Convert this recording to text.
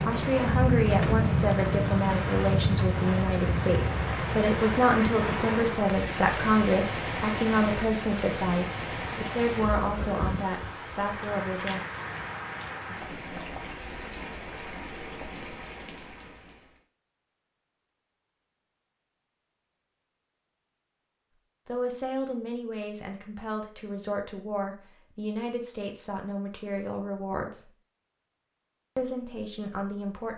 austria-hungary at once severed diplomatic relations with the united states but it was not until december 7 that congress acting on the president's advice declared war also on that vassal of the germanic empire. Though assailed in many ways and compelled to resort to war, the United States sought no material rewards. Presentation on the importance